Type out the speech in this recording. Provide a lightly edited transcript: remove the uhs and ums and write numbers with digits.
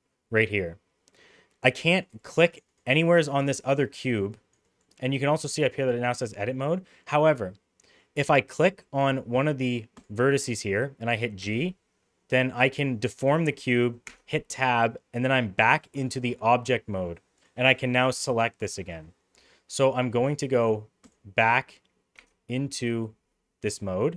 right here. I can't click anywhere on this other cube. And you can also see up here that it now says edit mode. However, if I click on one of the vertices here and I hit G, then I can deform the cube, hit tab, and then I'm back into the object mode. And I can now select this again. So I'm going to go back into this mode.